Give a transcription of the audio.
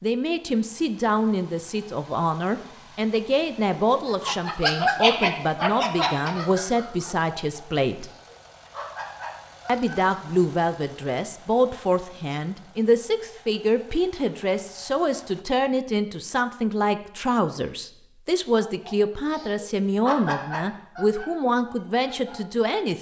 They made him sit down in the seat of honor, and again a bottle of champagne, opened but not begun, was set beside his plate. A dark blue velvet dress, bought fourth-hand, in the sixth figure pinned her dress so as to turn it into something like trousers. This was the Cleopatra Semyonovna with whom one could venture to do anything.